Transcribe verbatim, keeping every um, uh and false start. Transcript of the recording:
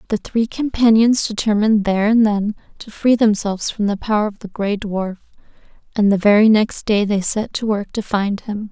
The three companions determined there and then to free themselves from the power of the Grey Dwarf, and the very next day they set to work to find him.